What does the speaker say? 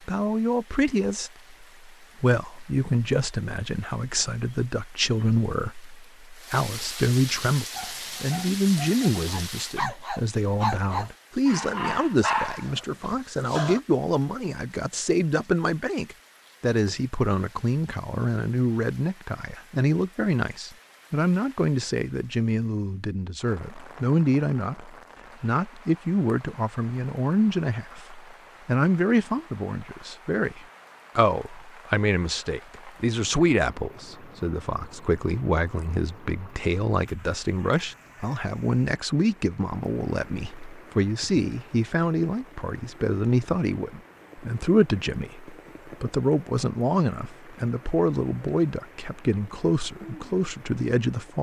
how you're prettiest." Well, you can just imagine how excited the duck children were. Alice fairly trembled, and even Jimmy was interested, as they all bowed. "Please let me out of this bag, Mr. Fox, and I'll give you all the money I've got saved up in my bank." That is, he put on a clean collar and a new red necktie, and he looked very nice. But I'm not going to say that Jimmy and Lulu didn't deserve it. No, indeed, I'm not. Not if you were to offer me an orange and a half. And I'm very fond of oranges, very. "Oh, I made a mistake. These are sweet apples," said the fox, quickly waggling his big tail like a dusting brush. "I'll have one next week if Mama will let me." For you see, he found he liked parties better than he thought he would, and threw it to Jimmy. But the rope wasn't long enough, and the poor little boy duck kept getting closer and closer to the edge of the fall.